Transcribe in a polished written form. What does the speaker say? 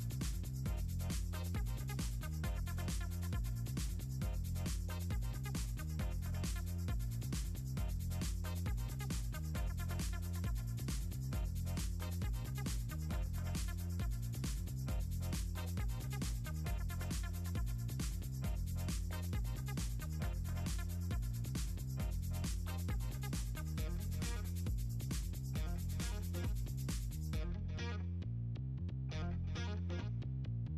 (no speech)